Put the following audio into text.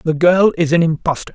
The girl is an imposter.